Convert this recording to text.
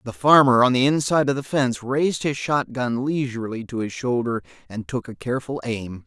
The farmer on the inside of the fence raised his shotgun leisurely to his shoulder and took a careful aim.